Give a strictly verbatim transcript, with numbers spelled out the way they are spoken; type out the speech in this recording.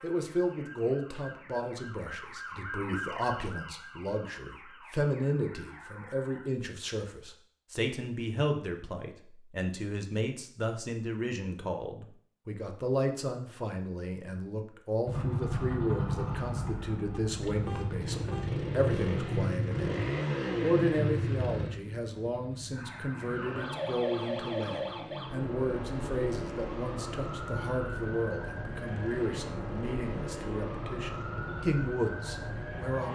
It was filled with gold-topped bottles and brushes, and it breathed opulence, luxury, femininity from every inch of surface. Satan beheld their plight, and to his mates thus in derision called. We got the lights on finally, and looked all through the three rooms that constituted this wing of the basement. Everything was quiet and empty. Ordinary theology has long since converted its gold into lead, and words and phrases that once touched the heart of the world have become wearisome and meaningless through repetition. King Woods, whereon